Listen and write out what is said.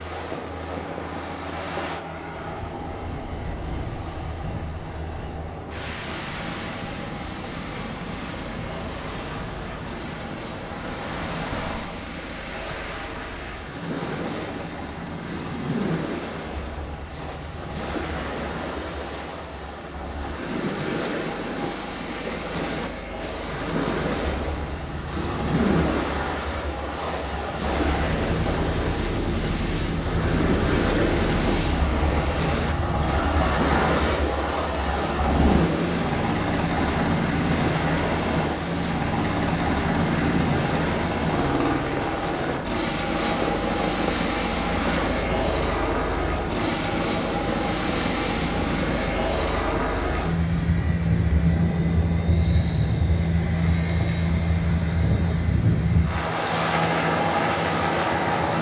(no speech)